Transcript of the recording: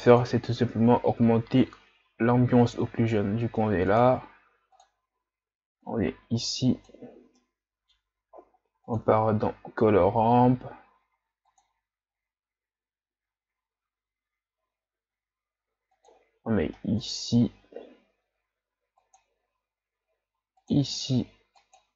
faire, c'est tout simplement augmenter l'ambiance occlusion. Du coup, on est là, on est ici, on part dans Color Ramp. On est ici, ici,